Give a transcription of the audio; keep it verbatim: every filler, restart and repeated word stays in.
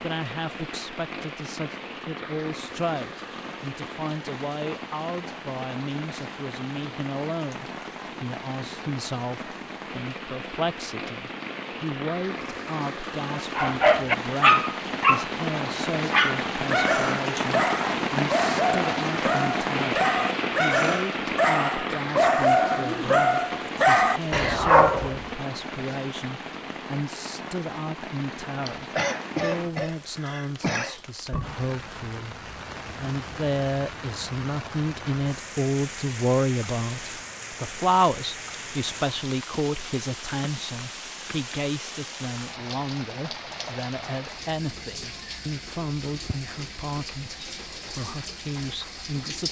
Could I have expected that such could all strive, and to find a way out by means of resigning alone? He asked himself in perplexity. He waked up gasping for breath, his hair soaked with perspiration, and stood up untidy. He waked up gasping for breath, his hair soaked with perspiration, and stood up in terror. "All that's nonsense," he said hopefully, "and there is nothing in it all to worry about." The flowers especially caught his attention. He gazed at them longer than at anything. He fumbled in her pocket for her keys, and disappeared.